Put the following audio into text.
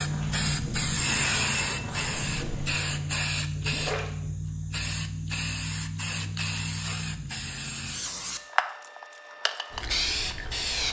(no speech)